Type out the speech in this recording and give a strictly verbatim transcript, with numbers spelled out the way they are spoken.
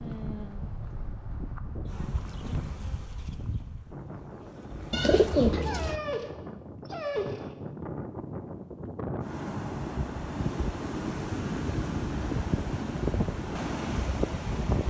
Mm.